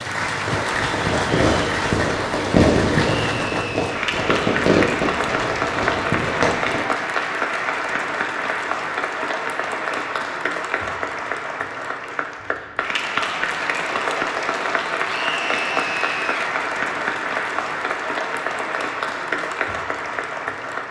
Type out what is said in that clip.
(no speech)